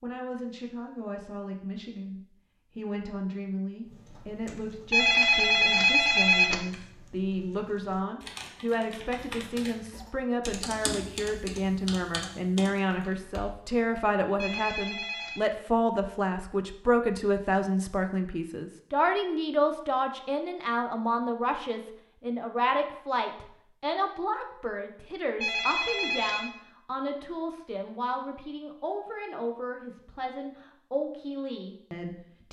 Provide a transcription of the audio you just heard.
When I was in Chicago, I saw Lake Michigan, he went on dreamily, and it looked just as big as this wilderness. The lookers-on, who had expected to see him spring up entirely cured, began to murmur, and Mariana herself, terrified at what had happened, let fall the flask, which broke into 1,000 sparkling pieces. Darting needles dodged in and out among the rushes in erratic flight, and a blackbird titters up and down on a tool stem while repeating over and over his pleasant "O-Ki-Li."